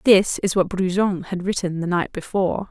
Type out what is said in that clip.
This is what Brujon had written the night before.